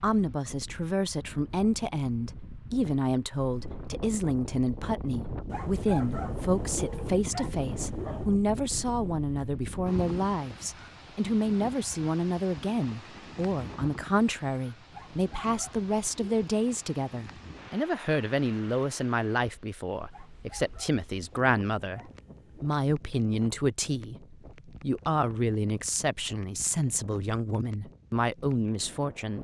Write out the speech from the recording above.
Omnibuses traverse it from end to end, even, I am told, to Islington and Putney. Within, folks sit face to face who never saw one another before in their lives, and who may never see one another again, or, on the contrary, may pass the rest of their days together. I never heard of any Lois in my life before, except Timothy's grandmother. My opinion to a T. You are really an exceptionally sensible young woman. My own misfortune